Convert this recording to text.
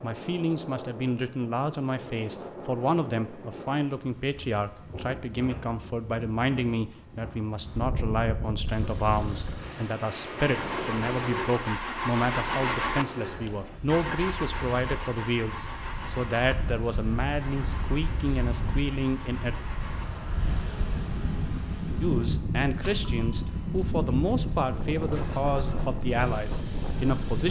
My feelings must have been written large on my face, for one of them, a fine-looking patriarch, tried to give me comfort by reminding me that we must not rely upon strength of arms, and that our spirit could never be broken, no matter how defenseless we were. No grease was provided for the wheels, so that there was a maddening squeaking and a squealing in it Jews and Christians, who for the most part favor the cause of the Allies, in a position